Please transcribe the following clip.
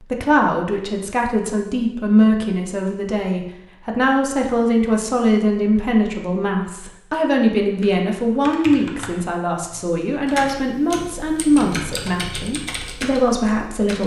The cloud, which had scattered so deep a murkiness over the day, had now settled into a solid and impenetrable mass. I have only been in Vienna for 1 week since I last saw you, and I have spent months and months at Matcham. There was perhaps a little